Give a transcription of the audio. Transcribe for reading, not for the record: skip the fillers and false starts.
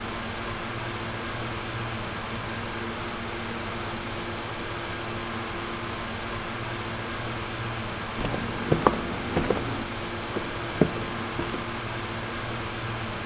(no speech)